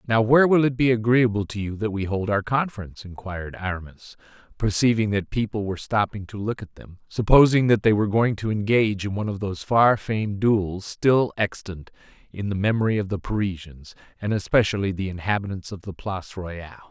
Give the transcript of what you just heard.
"Now where will it be agreeable to you that we hold our conference?" inquired Aramis, perceiving that people were stopping to look at them, supposing that they were going to engage in one of those far-famed duels still extant in the memory of the Parisians, and especially the inhabitants of the Place Royale.